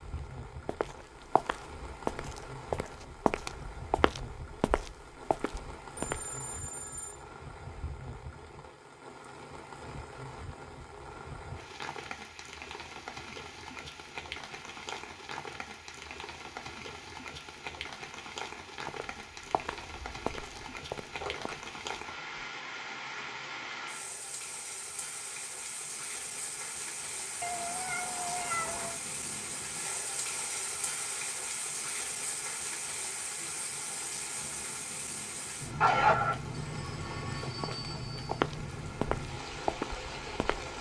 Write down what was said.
(no speech)